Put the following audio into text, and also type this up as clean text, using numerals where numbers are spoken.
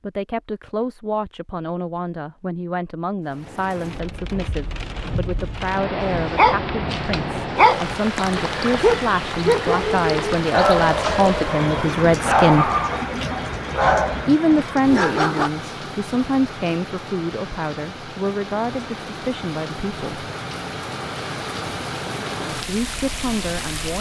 but they kept a close watch upon Onawandah when he went among them, silent and submissive, but with the proud air of a captive prince, and sometimes a fierce flash in his black eyes when the other lads taunted him with his red skin. Even the friendly Indians, who sometimes came for food or powder, were regarded with suspicion by the people. Weak with hunger and worn